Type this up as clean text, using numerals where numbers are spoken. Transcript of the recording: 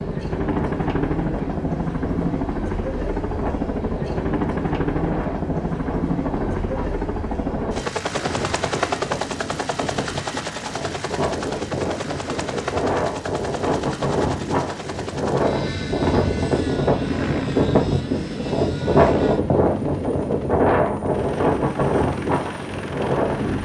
(no speech)